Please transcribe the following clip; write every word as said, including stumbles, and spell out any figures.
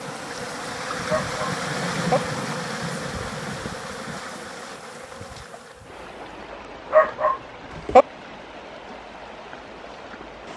(no speech)